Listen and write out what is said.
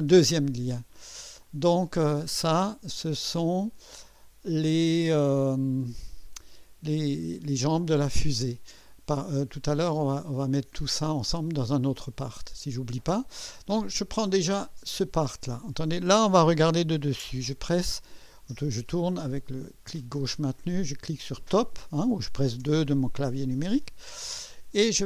Deuxième lien. Donc ça, ce sont les jambes de la fusée. Tout à l'heure, on va mettre tout ça ensemble dans un autre part, si j'oublie pas. Donc, je prends déjà ce part-là. Entendez, là, on va regarder de dessus. Je presse, je tourne avec le clic gauche maintenu, je clique sur Top, où je presse 2 de mon clavier numérique, et je